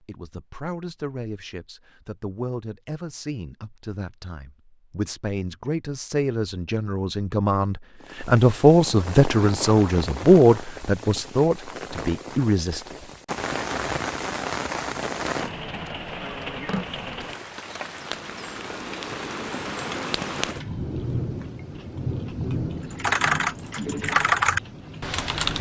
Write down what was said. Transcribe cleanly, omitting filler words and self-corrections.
It was the proudest array of ships that the world had ever seen up to that time, with Spain's greatest sailors and generals in command, and a force of veteran soldiers aboard that was thought to be irresistible.